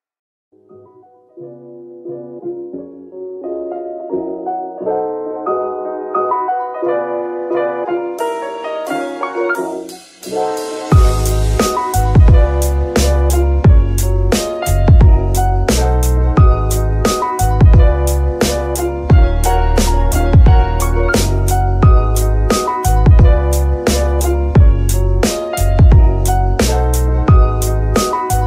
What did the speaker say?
(no speech)